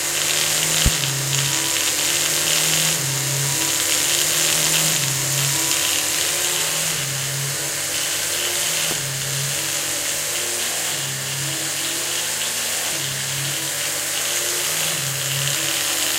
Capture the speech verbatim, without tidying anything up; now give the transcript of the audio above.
(no speech)